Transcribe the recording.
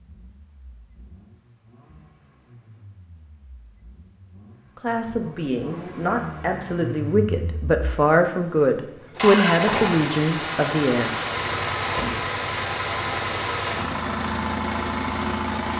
Class of beings not absolutely wicked, but far from good, who inhabit the regions of the air.